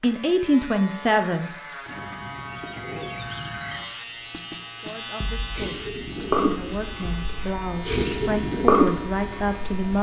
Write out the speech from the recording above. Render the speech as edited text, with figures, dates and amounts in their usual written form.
In 1827, of the stick, and a workman's blouse went forward right up to the